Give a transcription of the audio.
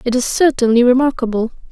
It is certainly remarkable.